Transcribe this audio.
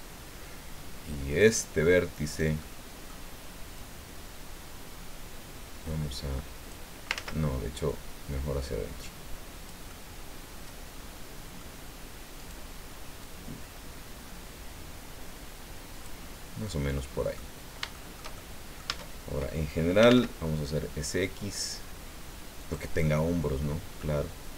Y este vértice vamos a... no, de hecho mejor hacia adentro. Más o menos por ahí. Ahora, en general, vamos a hacer SX, lo que tenga hombros, ¿no? Claro,